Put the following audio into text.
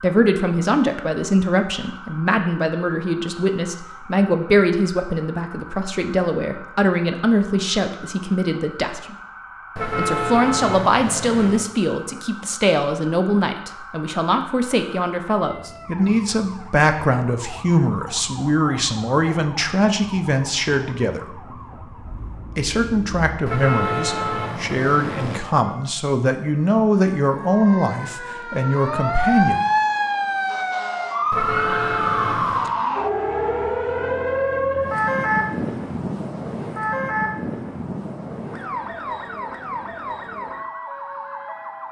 Diverted from his object by this interruption, and maddened by the murder he had just witnessed, Magua buried his weapon in the back of the prostrate Delaware, uttering an unearthly shout as he committed the dastardly. And Sir Florence shall abide still in this field to keep the stale as a noble knight, and we shall not forsake yonder fellows. It needs a background of humorous, wearisome, or even tragic events shared together. A certain tract of memories shared in common so that you know that your own life and your companion